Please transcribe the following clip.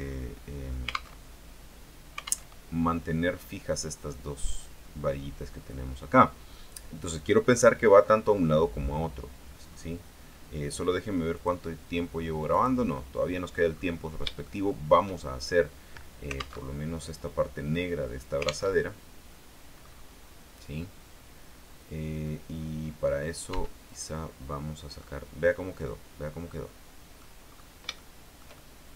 mantener fijas estas dos varillitas que tenemos acá. Entonces quiero pensar que va tanto a un lado como a otro, ¿sí? Solo déjenme ver cuánto tiempo llevo grabando. No, todavía nos queda el tiempo respectivo. Vamos a hacer por lo menos esta parte negra de esta abrazadera, ¿sí? Y para eso quizá vamos a sacar, vea cómo quedó,